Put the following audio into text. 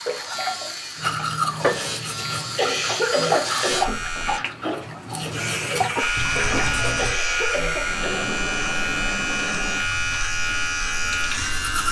(no speech)